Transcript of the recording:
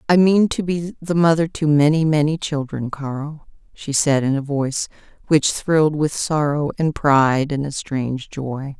I mean to be the mother to many, many children, Carl, she said in a voice which thrilled with sorrow and pride and a strange joy.